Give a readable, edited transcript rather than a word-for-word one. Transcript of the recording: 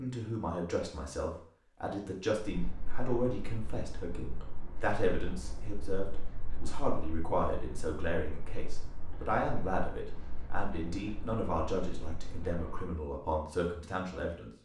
to whom I addressed myself added that Justine had already confessed her guilt. That evidence, he observed, was hardly required in so glaring a case, but I am glad of it, and indeed none of our judges like to condemn a criminal upon circumstantial evidence.